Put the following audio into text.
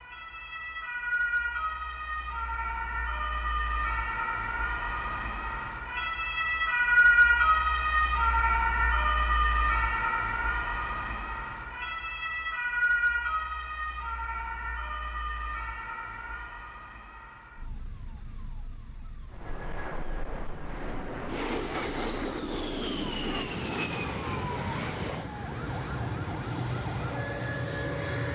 (no speech)